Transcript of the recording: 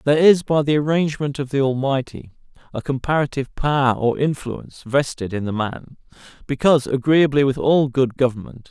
There is, by the arrangement of the Almighty, a comparative power or influence vested in the man, because, agreeably with all good government,